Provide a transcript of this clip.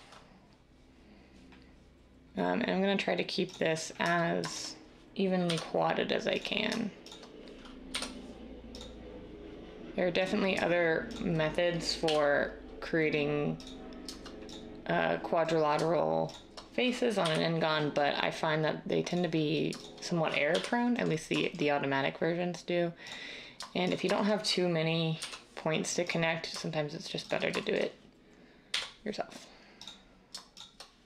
And I'm going to try to keep this as evenly quadded as I can. There are definitely other methods for creating quadrilateral faces on an N-gon, but I find that they tend to be somewhat error prone, at least the automatic versions do. And if you don't have too many points to connect, sometimes it's just better to do it yourself.